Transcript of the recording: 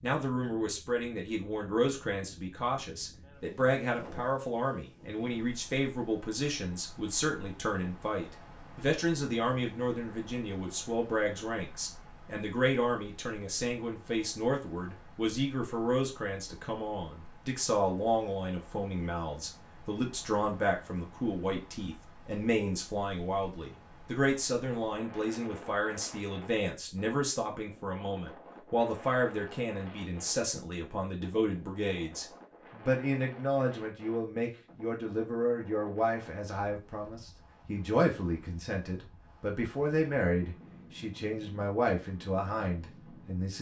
Now the rumor was spreading that he had warned Rosecrans to be cautious, that Bragg had a powerful army, and when he reached favorable positions, would certainly turn and fight. Veterans of the Army of Northern Virginia would swell Bragg's ranks, and the great army, turning a sanguine face northward, was eager for Rosecrans to come on. Dick saw a long line of foaming mouths, the lips drawn back from the cruel white teeth, and manes flying wildly. The great Southern line, blazing with fire and steel, advanced, never stopping for a moment, while the fire of their cannon beat incessantly upon the devoted brigades. "But in acknowledgment you will make your deliverer your wife, as I have promised?" He joyfully consented, but before they married she changed my wife into a hind, and this